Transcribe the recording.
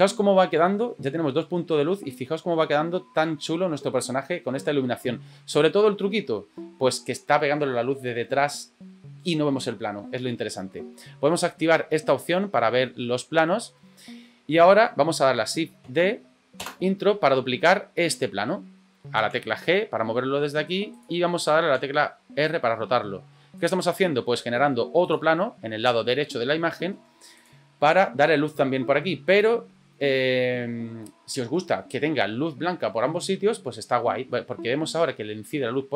Fijaos cómo va quedando, ya tenemos 2 puntos de luz y fijaos cómo va quedando tan chulo nuestro personaje con esta iluminación. Sobre todo el truquito, pues que está pegándole la luz de detrás y no vemos el plano, es lo interesante. Podemos activar esta opción para ver los planos y ahora vamos a darle a Shift D, Intro, para duplicar este plano. A la tecla G para moverlo desde aquí y vamos a darle a la tecla R para rotarlo. ¿Qué estamos haciendo? Pues generando otro plano en el lado derecho de la imagen para darle luz también por aquí, pero si os gusta que tenga luz blanca por ambos sitios, pues está guay, porque vemos ahora que le incide la luz